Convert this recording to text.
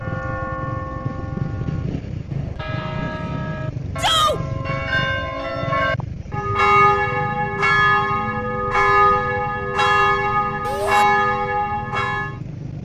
(no speech)